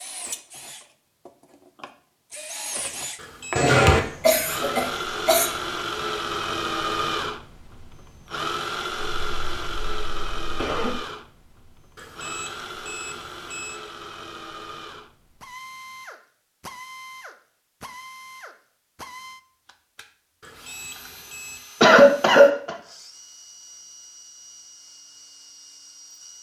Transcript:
(no speech)